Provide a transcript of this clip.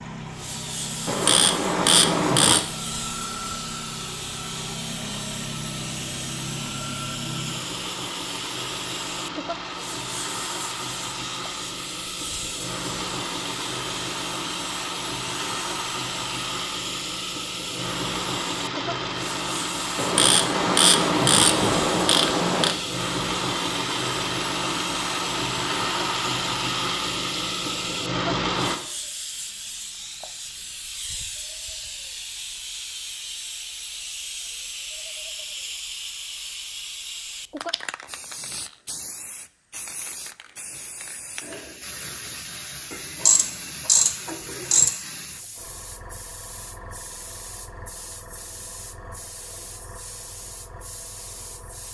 (no speech)